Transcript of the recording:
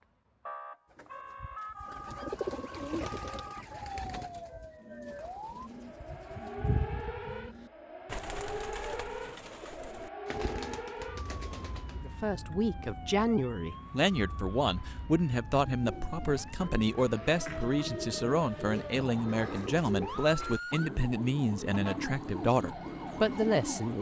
First week of January. Lanyard, for one, wouldn't have thought him the properest company or the best Parisian cicerone for an ailing American gentleman blessed with independent means and an attractive daughter. But the lesson